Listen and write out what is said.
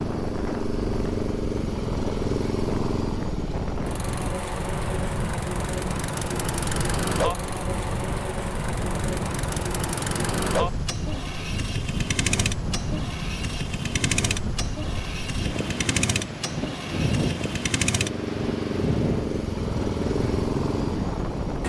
(no speech)